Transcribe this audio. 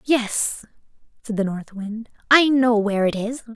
"Yes," said the North Wind. "I know where it is.